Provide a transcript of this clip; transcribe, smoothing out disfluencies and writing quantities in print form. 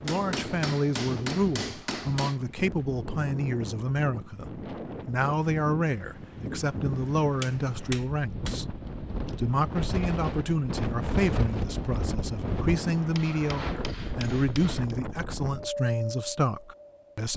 Large families were the rule among the capable pioneers of America. Now they are rare, except in the lower industrial ranks. Democracy and opportunity are favoring this process of increasing the mediocre and reducing the excellent strains of stock.